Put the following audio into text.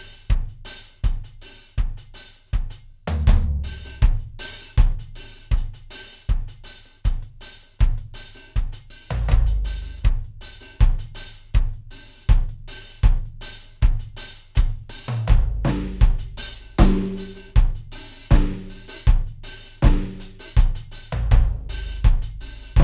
(no speech)